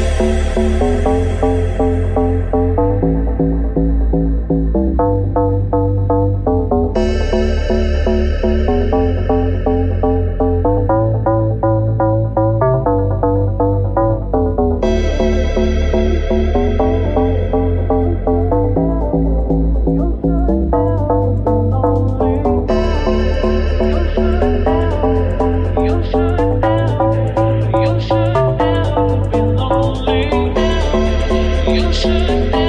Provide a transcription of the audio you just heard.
(no speech)